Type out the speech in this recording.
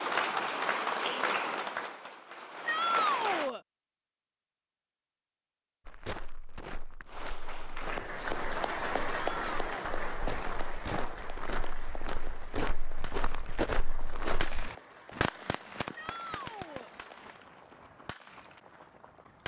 No! No!